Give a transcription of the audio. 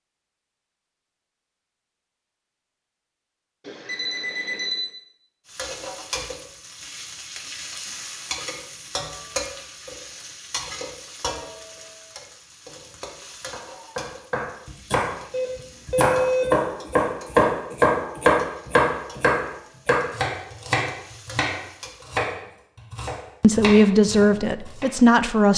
That we have deserved it. It's not for us